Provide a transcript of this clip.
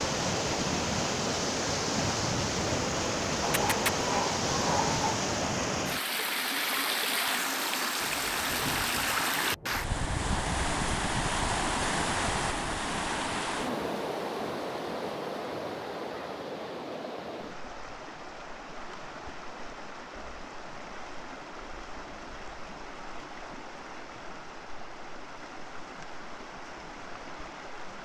(no speech)